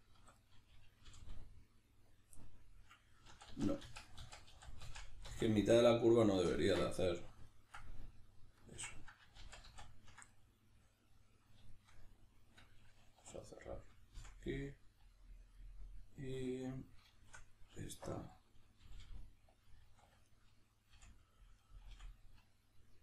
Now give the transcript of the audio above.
No. Es que en mitad de la curva no debería de hacer eso. Vamos a cerrar aquí. Y esta.